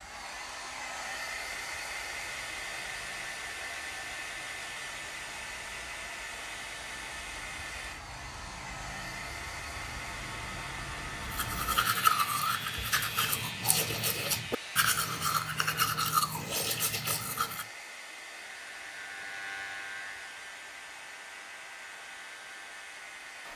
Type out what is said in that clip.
(no speech)